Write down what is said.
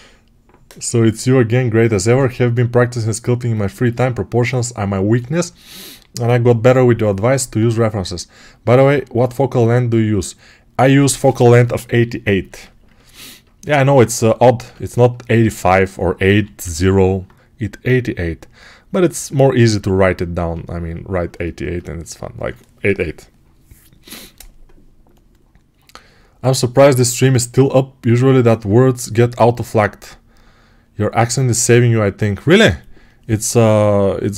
So it's you again, great as ever. Have been practicing sculpting in my free time. Proportions are my weakness, and I got better with your advice to use references. By the way, what focal length do you use? I use focal length of 88. Yeah, I know it's odd. It's not 85 or 80. It's 88. But it's more easy to write it down. I mean, write 88 and it's fun. Like 88. I'm surprised this stream is still up. Usually that words get auto-flagged. Your accent is saving you, I think. Really? It's